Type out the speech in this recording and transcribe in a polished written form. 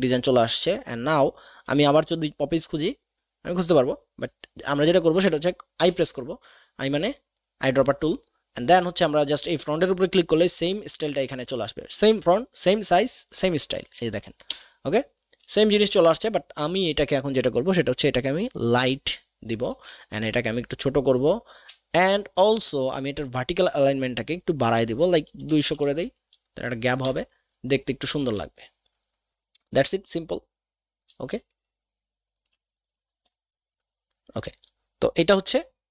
Design চলে আসছে। And now আমি আবার যদি পপিস খুঁজি আমি খুঁজতে পারবো, বাট আমরা যেটা করবো সেটা হচ্ছে আই প্রেস করবো, আই মানে I dropper tool, and then হচ্ছে আমরা জাস্ট এই ফ্রন্টের উপরে ক্লিক করলে সেম স্টাইলটা এখানে চলে আসবে, same front, same size, same style, এই যে দেখেন। ওকে, সেম জিনিস চলে আসছে, বাট আমি এটাকে এখন যেটা করবো সেটা হচ্ছে এটাকে আমি লাইট দিব, অ্যান্ড এটাকে আমি একটু ছোট করব, অ্যান্ড অলসো আমি এটার ভার্টিক্যাল অ্যালাইনমেন্টটাকে একটু বাড়াই দিব, লাইক 200 করে দেই, তার একটা গ্যাপ হবে, দেখতে একটু সুন্দর লাগবে। That's it, simple. ওকে ওকে, তো এটা হচ্ছে